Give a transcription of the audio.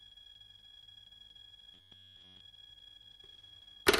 (no speech)